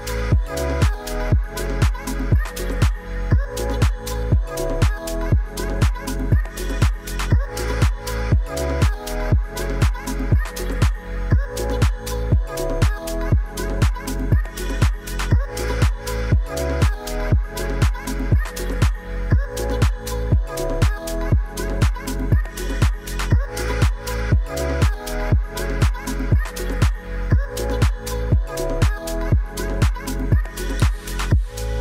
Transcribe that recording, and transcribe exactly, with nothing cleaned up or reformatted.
(no speech)